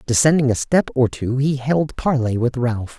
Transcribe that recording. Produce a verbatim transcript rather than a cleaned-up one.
Descending a step or two, he held parley with Ralph.